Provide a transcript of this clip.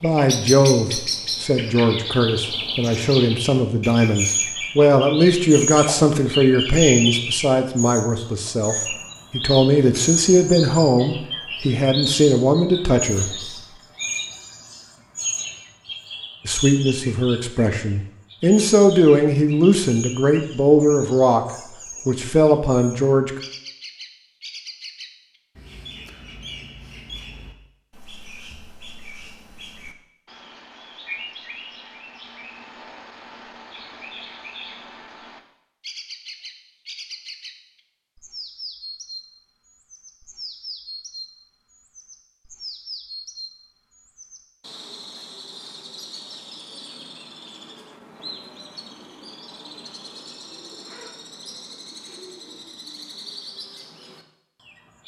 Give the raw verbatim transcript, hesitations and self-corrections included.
"By Jove," said George Curtis, when I showed him some of the diamonds. "Well, at least you have got something for your pains besides my worthless self." He told me that since he had been home, he hadn't seen a woman to touch her. The sweetness of her expression. In so doing, he loosened a great boulder of rock, which fell upon George.